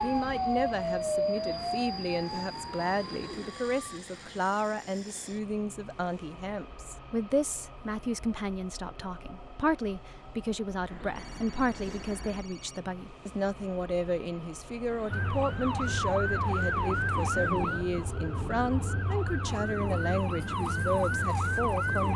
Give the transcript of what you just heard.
He might never have submitted feebly and perhaps gladly to the caresses of Clara and the soothings of Auntie Hamps. With this, Matthew's companion stopped talking, partly because she was out of breath, and partly because they had reached the buggy. There's nothing whatever in his figure or deportment to show that he had lived for several years in France and could chatter in a language whose verbs had 4